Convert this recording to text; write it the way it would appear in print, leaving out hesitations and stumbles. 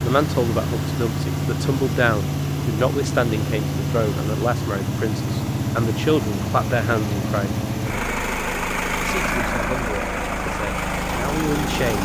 The man told about Humpty Dumpty, that tumbled down, who notwithstanding came to the throne and at last married the princess, and the children clapped their hands and cried. He seated himself under it, and said, "Now we are in the shade,